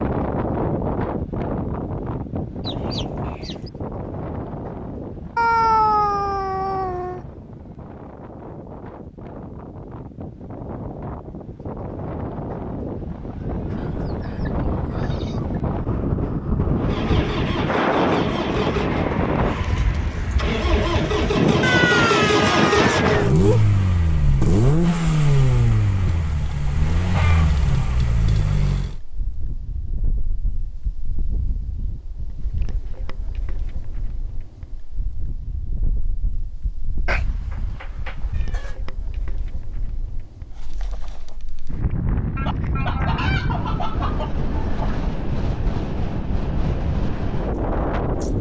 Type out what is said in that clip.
(no speech)